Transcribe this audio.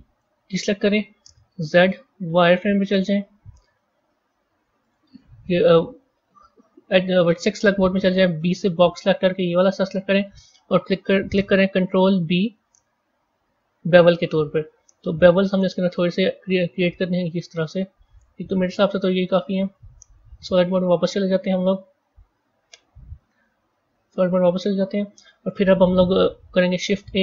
Deselect करें, Z wire frame पे चल जाए, वर्टेक्स सेलेक्ट मोड में चल जाए, B से बॉक्स सेलेक्ट करके ये वाला सा सेलेक्ट करें और क्लिक करें कंट्रोल B बेवल के तौर पर। तो बेवल्स हमने इसके अंदर थोड़े से क्रिएट करने हैं इस तरह से। एक तो मेरे हिसाब से तो ये काफ़ी है। सॉलिड मोड में वापस चले जाते हैं हम लोग, सॉलिड मोड वापस चले जाते हैं और फिर अब हम लोग करेंगे शिफ्ट A